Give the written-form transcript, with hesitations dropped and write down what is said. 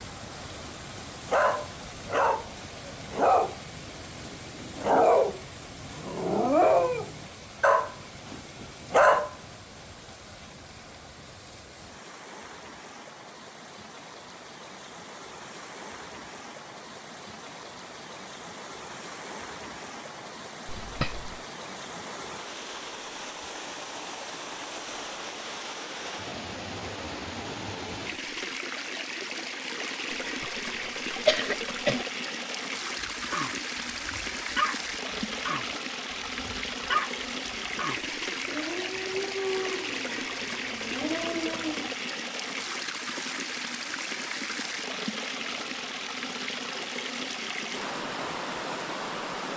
(no speech)